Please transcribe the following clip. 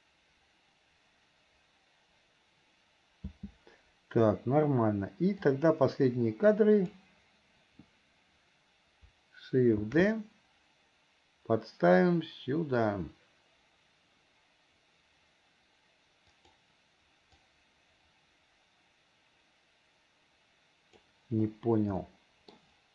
Так, нормально. И тогда последние кадры. Shift-D. Подставим сюда. Не понял.